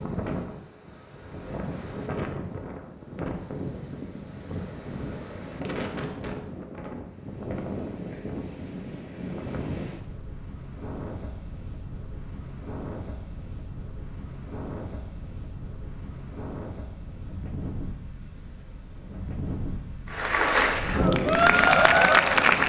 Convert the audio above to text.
(no speech)